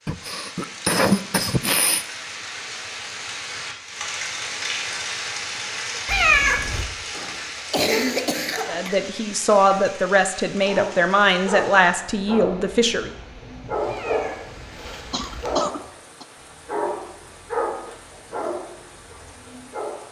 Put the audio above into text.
That he saw that the rest had made up their minds at last to yield the fishery.